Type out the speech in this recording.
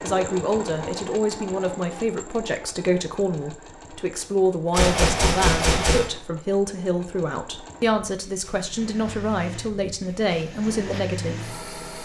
As I grew older, it had always been one of my favourite projects to go to Cornwall, to explore the wild western land on foot from hill to hill throughout. The answer to this question did not arrive till late in the day and was in the negative.